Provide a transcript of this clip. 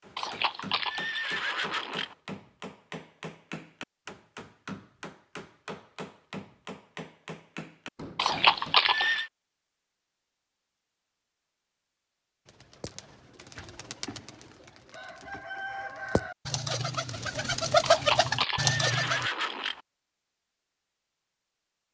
(no speech)